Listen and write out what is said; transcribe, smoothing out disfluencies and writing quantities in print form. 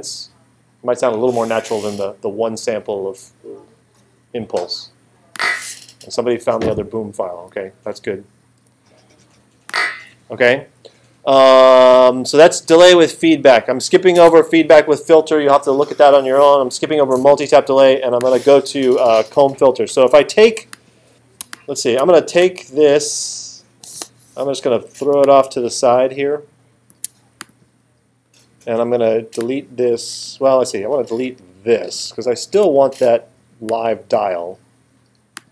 It might sound a little more natural than the one sample of impulse. And somebody found the other boom file. Okay, that's good. Okay, so that's delay with feedback. I'm skipping over feedback with filter. You'll have to look at that on your own. I'm skipping over multi-tap delay, and I'm going to go to comb filter. So if I take, let's see, I'm going to take this. I'm just going to throw it off to the side here. And I'm going to delete this. Well, let's see. I want to delete this because I still want that live dial.